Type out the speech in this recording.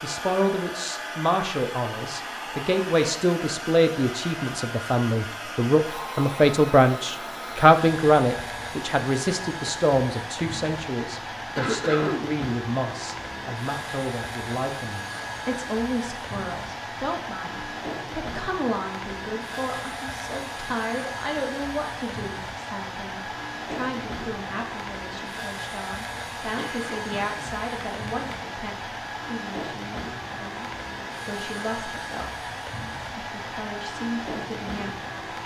Despoiled of its martial honours, the gateway still displayed the achievements of the family, the rook and the fatal branch, carved in granite, which had resisted the storms of 2 centuries, though stained green with moss and mapped over with lichens. It's only squirrels. Don't mind. But come along, be good, for I'm so tired I don't know what to do next time. Trying to do an apple village you coached on, down to see the outside of that wonderful tent, though she lost herself, as the courage seemed to have given him.